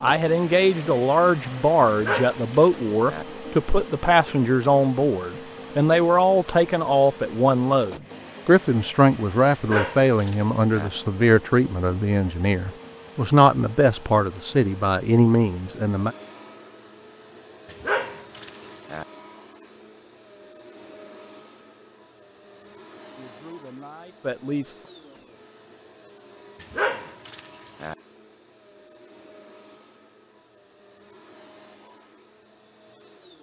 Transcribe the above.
I had engaged a large barge at the boat wharf to put the passengers on board, and they were all taken off at one load. Griffin's strength was rapidly failing him under the severe treatment of the engineer. It was not in the best part of the city by any means, and the at least